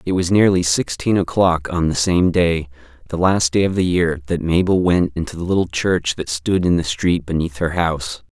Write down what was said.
It was nearly 16 o'clock on the same day, the last day of the year, that Mabel went into the little church that stood in the street beneath her house.